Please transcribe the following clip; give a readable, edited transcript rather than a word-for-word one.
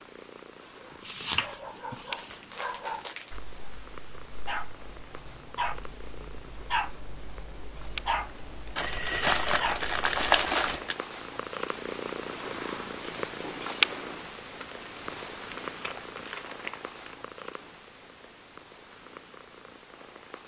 (no speech)